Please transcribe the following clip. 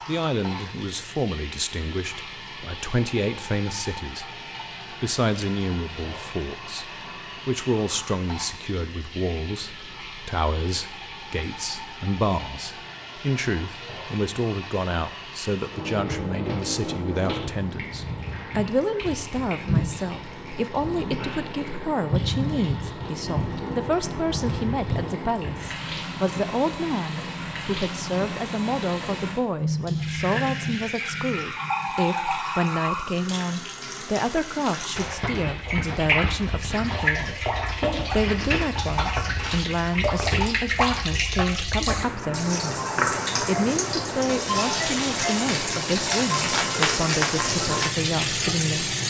The island was formerly distinguished by 28 famous cities, besides innumerable forts, which were all strongly secured with walls, towers, gates, and bars. In truth, almost all had gone out, so that the judge remained in the city without attendants. "I'd willingly starve myself, if only it would give her what she needs," he thought. The first person he met at the palace was the old man who had served as a model for the boys when Thorwaldsen was at school. If, when night came on, the other craft should steer in the direction of Sandfjord, they would do likewise, and land as soon as darkness came to cover up their movements. "It means that they want to make the most of this wind," responded the skipper of the yacht grimly.